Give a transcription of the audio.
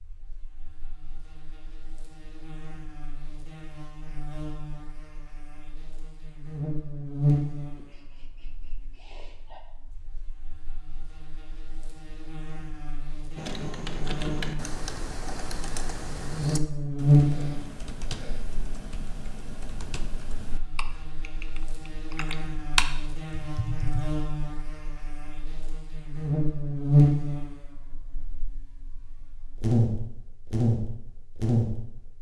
(no speech)